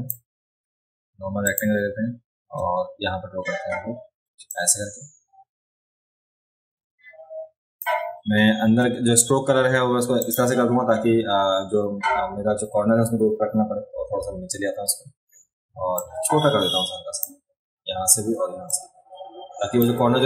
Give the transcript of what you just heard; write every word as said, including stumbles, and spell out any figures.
Normal rectangle ले लेते हैं और यहाँ पर ड्रॉ करते हैं हम लोग ऐसे करके। मैं अंदर जो स्ट्रोक कलर है वो उसको इस तरह से कर दूंगा ताकि जो मेरा जो कॉर्नर है उसमें ड्रॉ रखना पड़े, और थोड़ा सा नीचे ले आता हूँ उसको और छोटा कर देता हूँ हल्का सा यहाँ से भी और यहाँ से, ताकि वो जो कॉर्नर